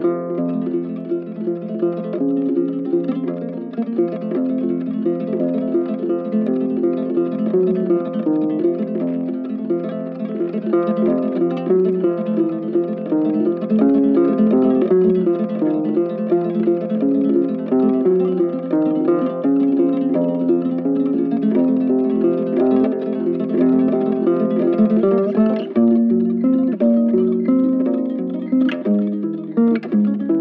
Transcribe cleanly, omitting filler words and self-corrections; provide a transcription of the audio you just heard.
(no speech)